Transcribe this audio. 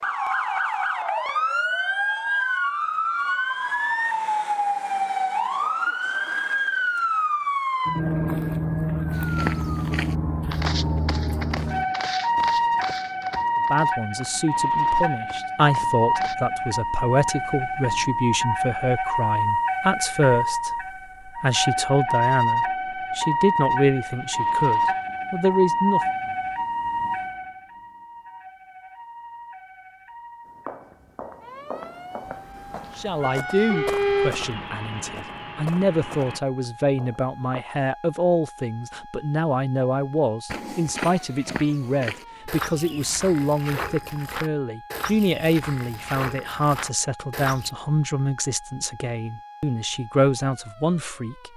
Bad ones are suitably punished. I thought that was a poetical retribution for her crime. At first, as she told Diana, she did not really think she could, but there is nothing. Shall I do? Questioned Annington. I never thought I was vain about my hair of all things, but now I know I was, in spite of its being red, because it was so long and thick and curly. Junior Avonlea found it hard to settle down to humdrum existence again. As soon as she grows out of one freak,